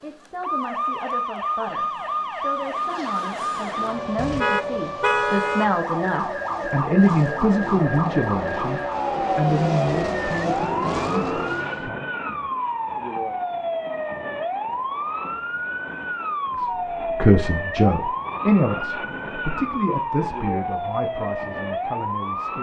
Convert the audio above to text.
It's seldom I see other folks' butter, so there's some on it, as one's no need to see. The smell's enough. And ending in physical regeneration, and the more Cursed Joe. Anyways, particularly at this period of high prices and culinary